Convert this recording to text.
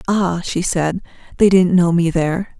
"Ah," she said, "they didn't know me there."